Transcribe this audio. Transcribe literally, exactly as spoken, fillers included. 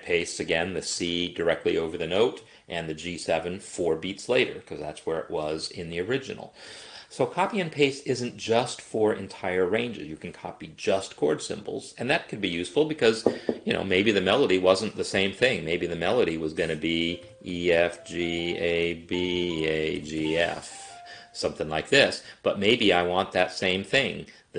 paste again the C directly over the note and the G seven four beats later, because that's where it was in the original. So copy and paste isn't just for entire ranges. You can copy just chord symbols, and that could be useful because, you know, maybe the melody wasn't the same thing. Maybe the melody was going to be E, F, G, A, B, A, G, F, something like this. But maybe I want that same thing.